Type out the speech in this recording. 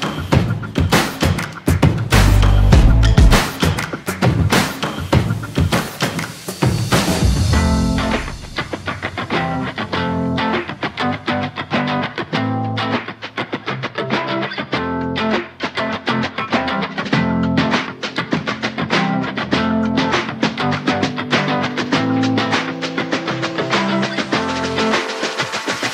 (no speech)